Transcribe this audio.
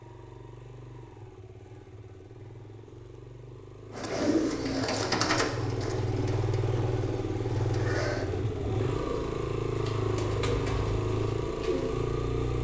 (no speech)